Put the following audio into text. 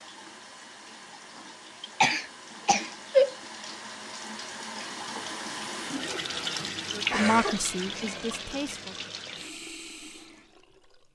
Democracy is distasteful.